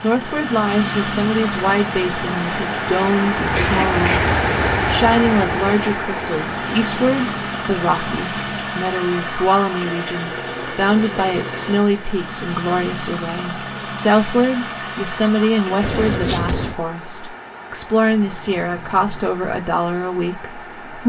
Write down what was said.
Northward lies Yosemite's wide basin with its domes and small lakes, shining like larger crystals. Eastward, the rocky, meadowy Tuolumne region, bounded by its snowy peaks in glorious array. Southward, Yosemite, and westward the vast forest. Exploring the Sierra cost over $1 a week.